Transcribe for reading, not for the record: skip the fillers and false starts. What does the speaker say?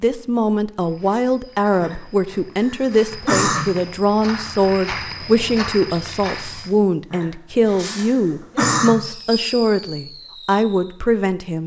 this moment a wild Arab were to enter this place with a drawn sword, wishing to assault, wound, and kill you, most assuredly I would prevent him.